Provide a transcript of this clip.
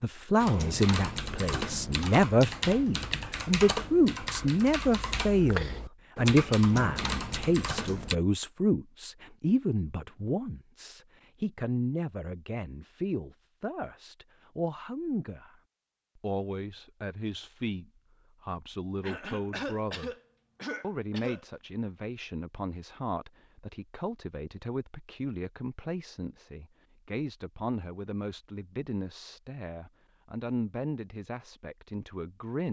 The flowers in that place never fade, and the fruits never fail, and if a man taste of those fruits even but once, he can never again feel thirst or hunger." Always at his feet hops a little toad brother. Already made such innovation upon his heart that he cultivated her with peculiar complacency, gazed upon her with a most libidinous stare, and unbended his aspect into a grin